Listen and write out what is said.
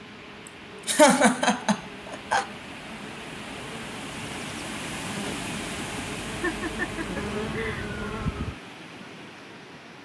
(no speech)